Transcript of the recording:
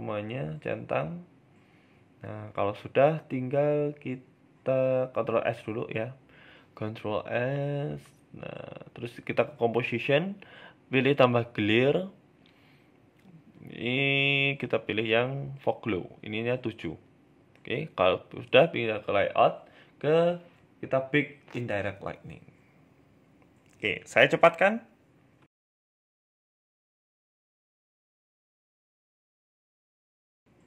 semuanya, centang. Nah, kalau sudah tinggal kita Ctrl S dulu ya. Ctrl S. Nah, terus kita ke composition, pilih tambah glare. Ini kita pilih yang fog glow. Ininya 7. Oke, kalau sudah pindah ke layout, kita pick indirect lightning. Oke, saya cepatkan.